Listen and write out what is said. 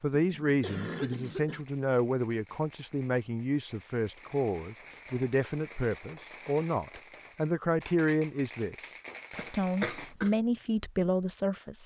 For these reasons, it is essential to know whether we are consciously making use of first cause with a definite purpose or not, and the criterion is this. Stones many feet below the surface